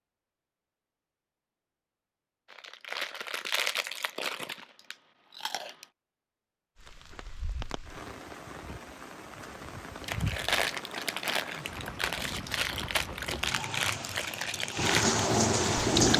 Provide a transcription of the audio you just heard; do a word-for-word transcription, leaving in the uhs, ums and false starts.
(no speech)